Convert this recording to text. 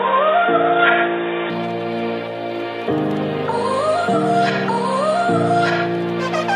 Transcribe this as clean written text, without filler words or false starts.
(no speech)